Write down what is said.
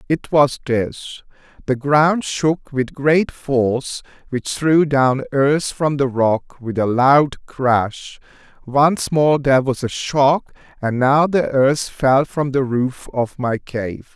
It was this: the ground shook with great force, which threw down earth from the rock with a loud crash. Once more there was a shock, and now the earth fell from the roof of my cave.